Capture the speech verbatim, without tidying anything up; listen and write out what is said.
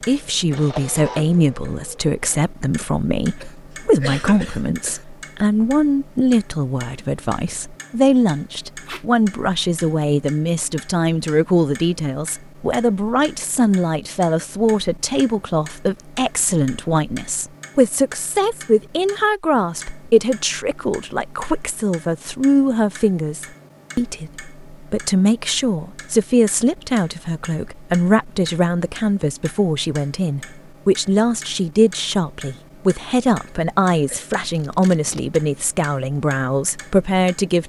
if she will be so amiable as to accept them from me, with my compliments, and one little word of advice. They lunched. One brushes away the mist of time to recall the details, where the bright sunlight fell athwart a tablecloth of excellent whiteness. With success within her grasp, it had trickled like quicksilver through her fingers. Heated. But to make sure, Sophia slipped out of her cloak and wrapped it around the canvas before she went in, which last she did sharply, with head up and eyes flashing ominously beneath scowling brows, prepared to give